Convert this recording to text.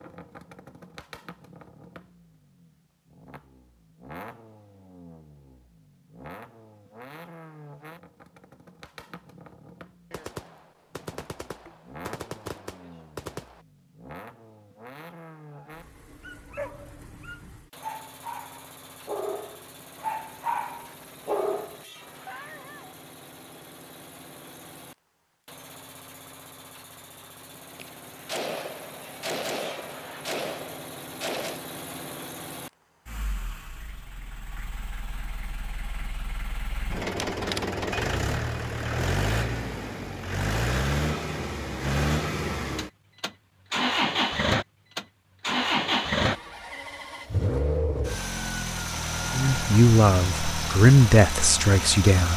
You love, grim death strikes you down.